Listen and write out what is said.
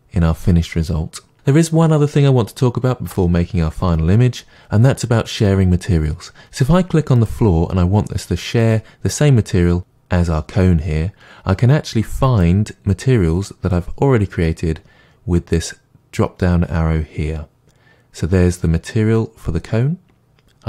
in our finished result. There is one other thing I want to talk about before making our final image, and that's about sharing materials. So if I click on the floor and I want this to share the same material as our cone here, I can actually find materials that I've already created with this drop down arrow here. So there's the material for the cone.